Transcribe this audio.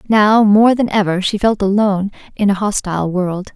Now, more than ever, she felt alone in a hostile world.